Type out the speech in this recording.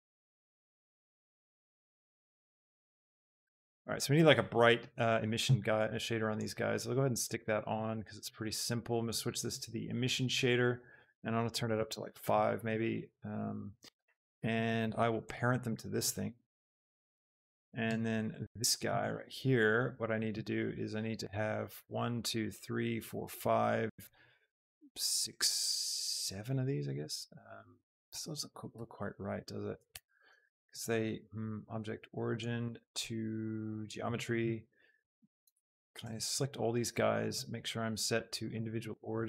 All right, so we need like a bright emission shader on these guys. So I'll go ahead and stick that on because it's pretty simple. I'm gonna switch this to the emission shader, and I'm gonna turn it up to like 5 maybe. And I will parent them to this thing. And then this guy right here, what I need to do is I need to have 1, 2, 3, 4, 5, 6, 7 of these, I guess. This doesn't look quite right, does it? Say object origin to geometry. Can I select all these guys, make sure I'm set to individual origin?